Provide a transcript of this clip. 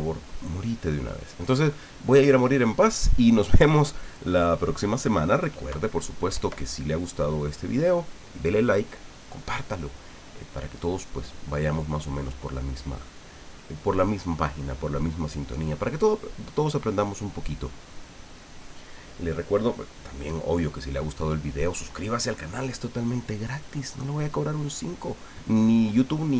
Por favor, morite de una vez. Entonces voy a ir a morir en paz y nos vemos la próxima semana. Recuerde, por supuesto, que si le ha gustado este video, dele like, compártalo, para que todos pues vayamos más o menos por la misma página, por la misma sintonía, para que todos aprendamos un poquito. Les recuerdo también, obvio, que si le ha gustado el video, suscríbase al canal, es totalmente gratis, no le voy a cobrar un 5, ni YouTube ni